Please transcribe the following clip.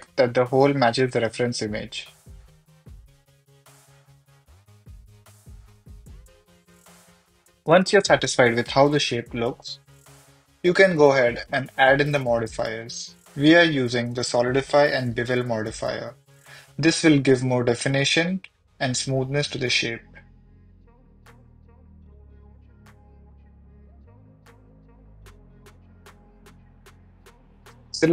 that the whole matches the reference image. Once you're satisfied with how the shape looks, you can go ahead and add in the modifiers. We are using the Solidify and Bevel modifier. This will give more definition and smoothness to the shape.